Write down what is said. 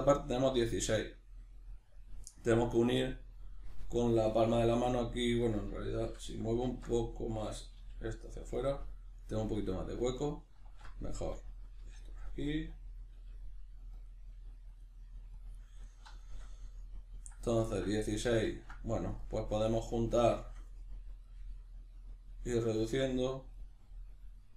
parte tenemos 16. Tenemos que unir con la palma de la mano aquí. Bueno, en realidad si muevo un poco más esto hacia afuera, tengo un poquito más de hueco, mejor. Esto por aquí. Entonces 16, bueno, pues podemos juntar, ir reduciendo